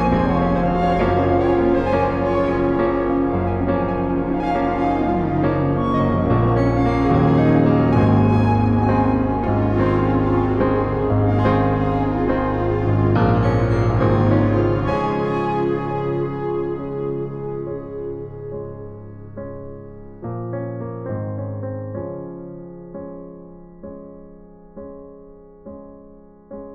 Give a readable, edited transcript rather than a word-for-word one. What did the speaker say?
(no speech)